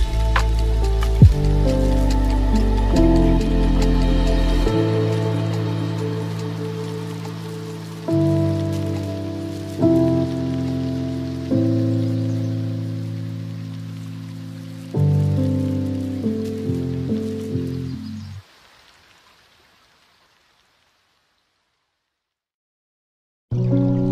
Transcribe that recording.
(no speech)